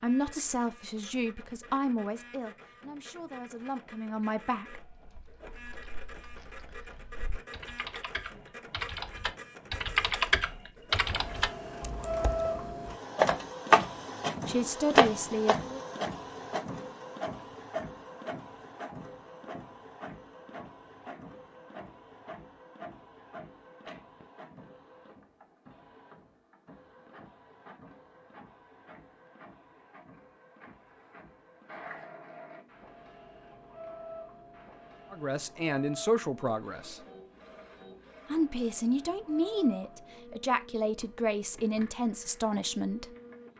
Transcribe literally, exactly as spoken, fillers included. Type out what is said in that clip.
I'm not as selfish as you because I'm always ill, and I'm sure there is a lump coming on my back. She studiously progress and in social progress. Anne Pearson, you don't mean it, ejaculated Grace in intense astonishment.